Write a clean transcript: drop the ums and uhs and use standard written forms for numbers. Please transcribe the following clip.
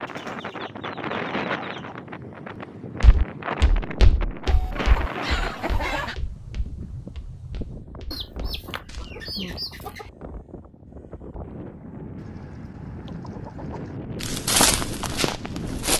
(no speech)